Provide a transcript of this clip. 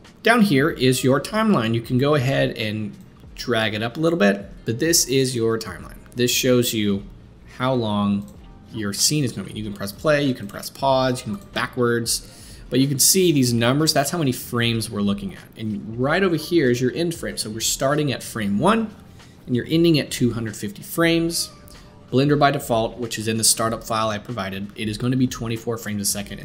Down here is your timeline. You can go ahead and drag it up a little bit, but this is your timeline. This shows you how long your scene is moving. You can press play, you can press pause, you can go backwards, but you can see these numbers. That's how many frames we're looking at. And right over here is your end frame. So we're starting at frame 1 and you're ending at 250 frames. Blender by default, which is in the startup file I provided, it is going to be 24 frames a second.